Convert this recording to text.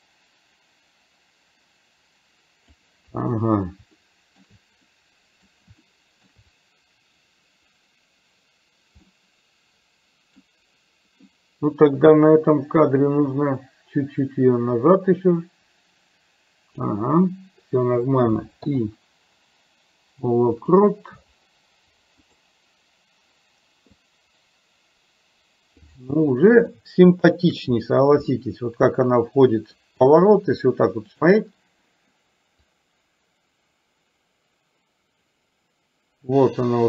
Ага. Ну тогда на этом кадре нужно чуть-чуть ее назад еще. Ага, все нормально. И полукрут. Ну, уже симпатичнее, согласитесь. Вот как она входит в поворот, если вот так вот смотреть. Вот она вот.